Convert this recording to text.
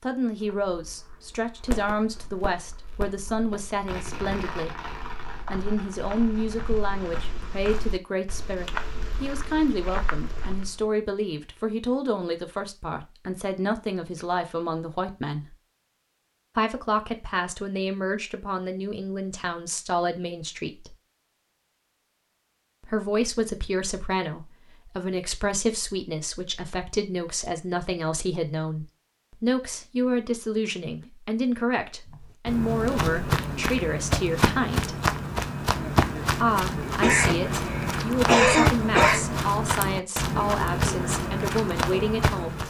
Suddenly he rose, stretched his arms to the west, where the sun was setting splendidly, and in his own musical language prayed to the Great Spirit. He was kindly welcomed, and his story believed, for he told only the first part, and said nothing of his life among the white men. 5 o'clock had passed when they emerged upon the New England town's stolid main street. Her voice was a pure soprano, of an expressive sweetness which affected Noakes as nothing else he had known. "Noakes, you are disillusioning, and incorrect, and moreover, traitorous to your kind." "Ah, I see it. You will be a second Max, all science, all absence, and a woman waiting at home,